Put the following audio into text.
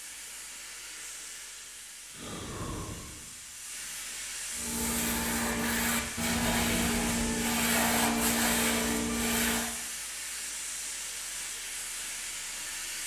(no speech)